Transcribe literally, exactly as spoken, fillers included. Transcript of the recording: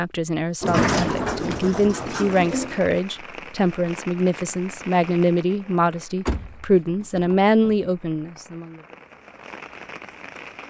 chapters in Aristotle's Ethics to be convinced that he ranks courage, temperance, magnificence, magnanimity, modesty, prudence, and a manly openness among the